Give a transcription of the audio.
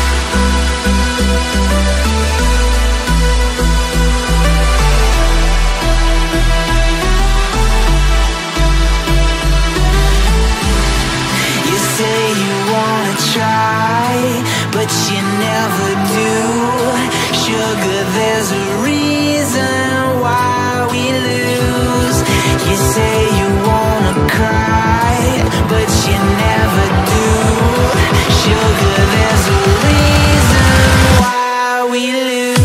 But you never do. Sugar, there's a reason why we lose. You say you wanna cry, but you never do. Sugar, there's a reason why we lose.